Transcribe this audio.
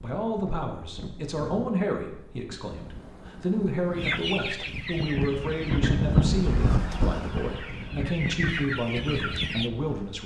"By all the powers, it's our own Harry," he exclaimed. "The new Harry of the West, whom we were afraid we should never see again, by the boy. I came chiefly by the river and the wilderness